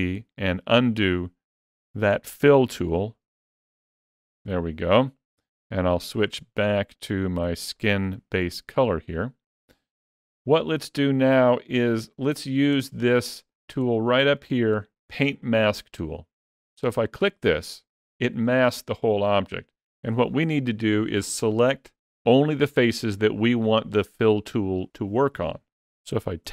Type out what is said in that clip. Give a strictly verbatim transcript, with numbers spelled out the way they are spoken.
and undo that fill tool. There we go. And I'll switch back to my skin base color here. What let's do now is let's use this tool right up here, Paint Mask tool. So if I click this, it masks the whole object. And what we need to do is select only the faces that we want the fill tool to work on. So if I